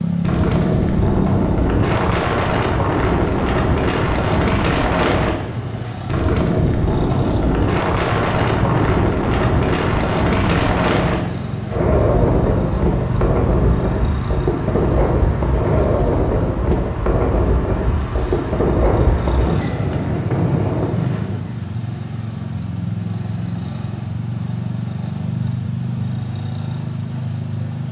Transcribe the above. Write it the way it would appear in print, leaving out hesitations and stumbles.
(no speech)